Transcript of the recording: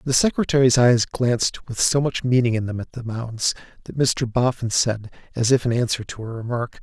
The secretary's eyes glanced with so much meaning in them at the mounds that Mr. Boffin said, as if in answer to her remark,